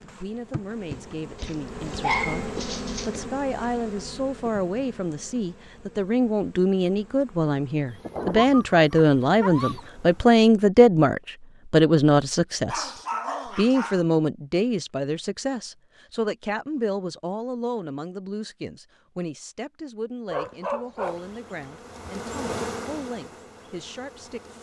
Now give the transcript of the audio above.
Queen of the Mermaids gave it to me, answered Puck. But Sky Island is so far away from the sea that the ring won't do me any good while I'm here. The band tried to enliven them by playing the Dead March, but it was not a success, being for the moment dazed by their success, so that Captain Bill was all alone among the Blueskins when he stepped his wooden leg into a hole in the ground and tumbled full length, his sharp stick